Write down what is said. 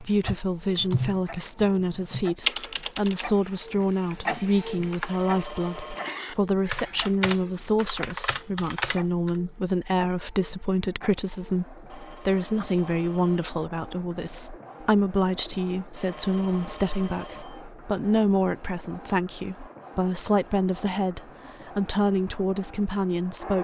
Beautiful vision fell like a stone at his feet, and the sword was drawn out, reeking with her lifeblood. "For the reception room of a sorceress," remarked Sir Norman, with an air of disappointed criticism. "There is nothing very wonderful about all this." "I'm obliged to you," said Sir Norman, stepping back, "but no more at present, thank you." By a slight bend of the head, and turning toward his companion, spoke